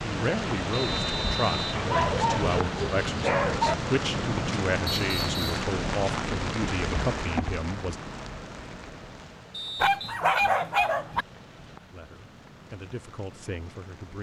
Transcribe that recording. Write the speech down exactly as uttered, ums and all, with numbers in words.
rarely rose to a trot during his two-hour full exercise, which to the two attachés who were told off for the duty of accompanying him was letter, and a difficult thing for her to bring.